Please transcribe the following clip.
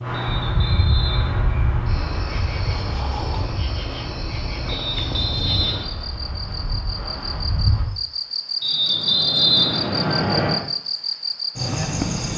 (no speech)